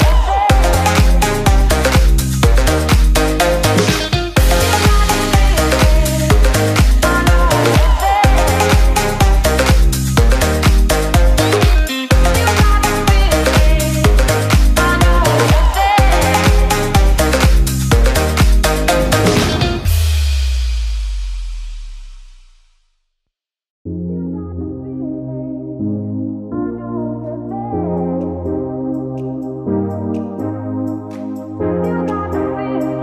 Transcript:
(no speech)